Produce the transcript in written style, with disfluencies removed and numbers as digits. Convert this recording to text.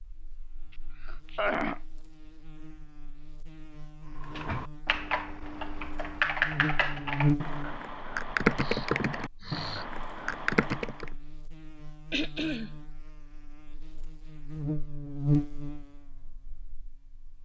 (no speech)